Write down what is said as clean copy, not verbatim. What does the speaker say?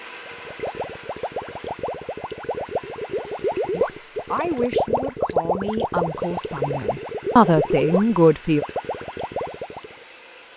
I wish you would call me Uncle Simon. Other thing good for you.